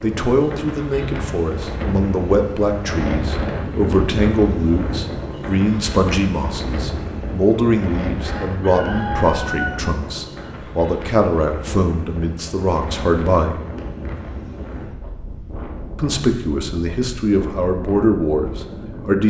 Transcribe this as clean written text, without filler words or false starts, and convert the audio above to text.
They toiled through the naked forest, among the wet black trees, over tangled roots, green spongy mosses, moldering leaves, and rotten prostrate trunks, while the cataract foamed amidst the rocks hard by. Conspicuous in the history of our border wars are